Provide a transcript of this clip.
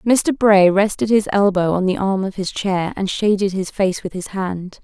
Mr. Bray rested his elbow on the arm of his chair and shaded his face with his hand.